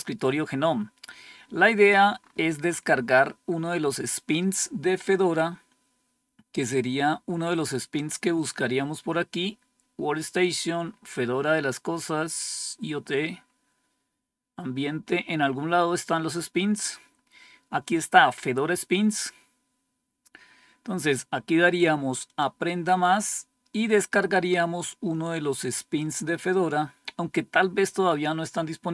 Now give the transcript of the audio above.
escritorio GNOME. La idea es descargar uno de los spins de Fedora, que sería uno de los spins que buscaríamos por aquí: Workstation, Fedora de las cosas, IoT, ambiente. En algún lado están los spins. Aquí está Fedora Spins. Entonces aquí daríamos aprenda más y descargaríamos uno de los spins de Fedora, aunque tal vez todavía no están disponibles.